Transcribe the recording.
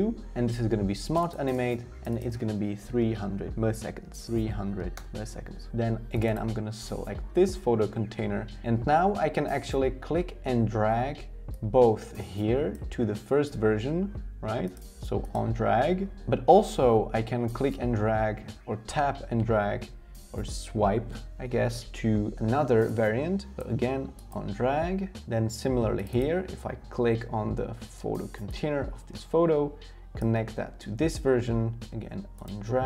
and this is going to be Smart Animate, and it's going to be 300 milliseconds. 300 milliseconds. Then again, I'm going to select this photo container, and now I can actually click and drag both here to the first version, right? So on drag, but also I can click and drag or tap and drag or swipe, I guess, to another variant. So again, on drag. Then similarly here, if I click on the photo container of this photo, connect that to this version, again on drag.